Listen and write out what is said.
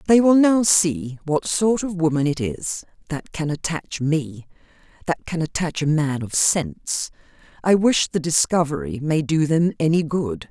They will now see what sort of woman it is that can attach me, that can attach a man of sense. I wish the discovery may do them any good.